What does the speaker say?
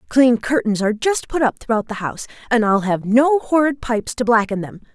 Clean curtains are just put up throughout the house, and I'll have no horrid pipes to blacken them.